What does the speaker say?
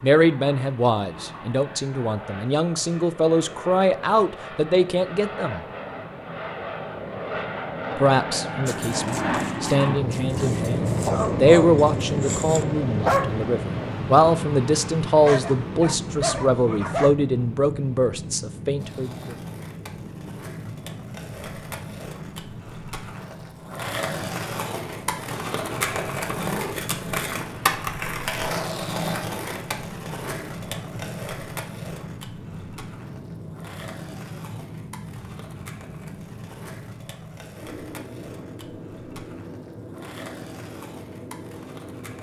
Married men have wives and don't seem to want them, and young single fellows cry out that they can't get them. Perhaps in the casement, standing hand in hand, they were watching the calm moonlight on the river, while from the distant halls the boisterous revelry floated in broken bursts of faint-heard gurgle.